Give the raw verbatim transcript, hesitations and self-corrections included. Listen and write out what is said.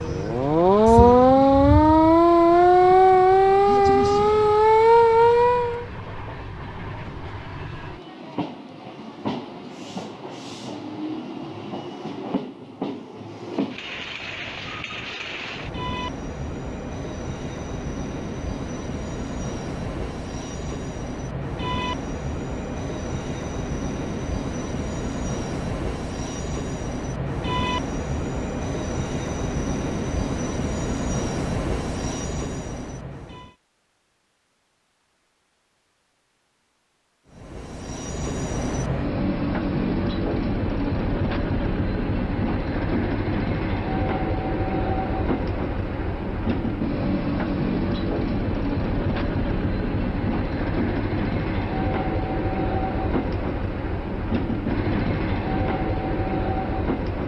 (no speech)